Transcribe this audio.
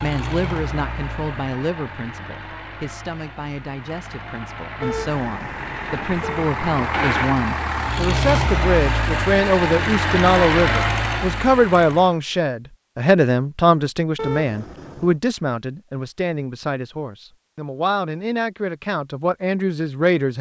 Man's liver is not controlled by a liver principle, his stomach by a digestive principle, and so on. The principle of health is one. The Reseca Bridge, which ran over the Oostenaula River, was covered by a long shed. Ahead of them, Tom distinguished a man who had dismounted and was standing beside his horse. A wild and inaccurate account of what Andrews' raiders